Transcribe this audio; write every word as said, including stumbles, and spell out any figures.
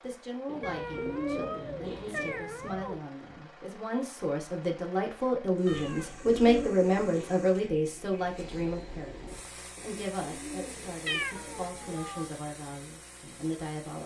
This general liking of children and instantly smiling on them is one source of the delightful illusions which make the remembrance of early days so like a dream of parents, and give us, at starting, such false notions of our values and the diabolical.